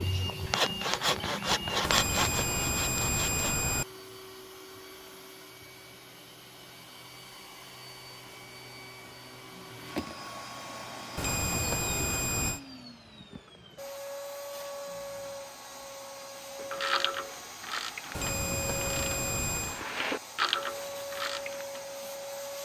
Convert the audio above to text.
(no speech)